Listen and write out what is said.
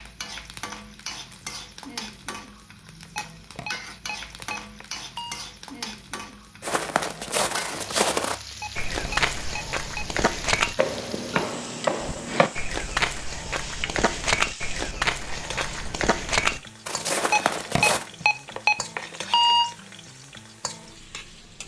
(no speech)